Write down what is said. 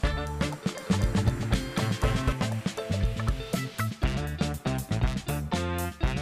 (no speech)